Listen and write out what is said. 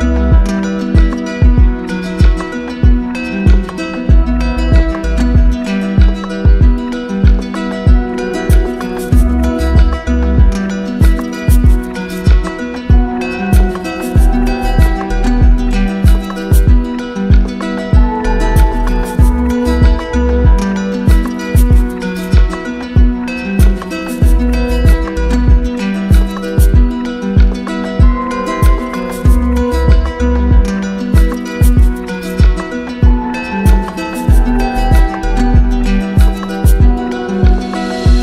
(no speech)